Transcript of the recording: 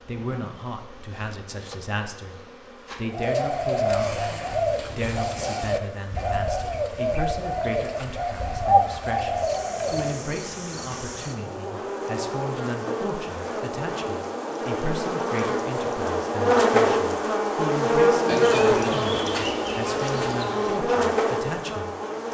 They were not hot to hazard such disaster. They dared not close an eye, dared not see better than their master, a person of greater enterprise than discretion, who in embracing an opportunity has formed an unfortunate attachment, a person of greater enterprise than discretion, who in embracing an opportunity has formed an unfortunate attachment.